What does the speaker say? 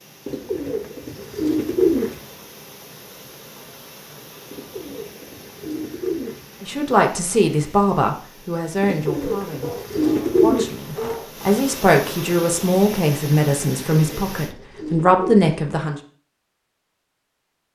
You should like to see this barber who has earned your pardon. Watch me. As he spoke, he drew a small case of medicines from his pocket and rubbed the neck of the hunchback.